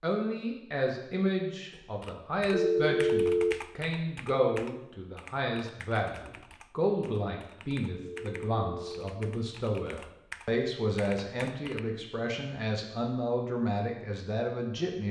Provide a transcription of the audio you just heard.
Only as image of the highest virtue can go to the highest value, gold-like beneath the glance of the bestower. His face was as empty of expression, as unmelodramatic as that of a jitney